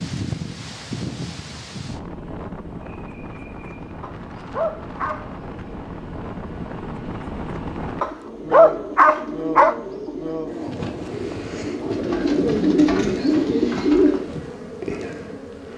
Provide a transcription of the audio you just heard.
(no speech)